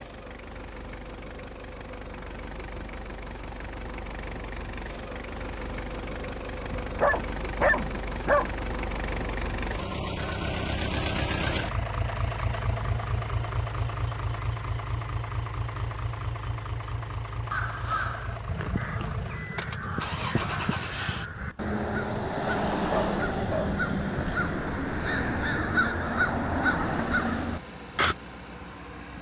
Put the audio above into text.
(no speech)